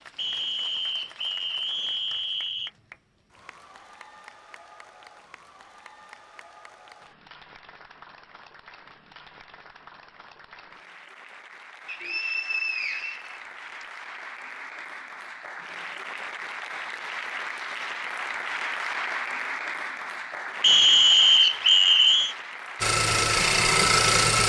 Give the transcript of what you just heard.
(no speech)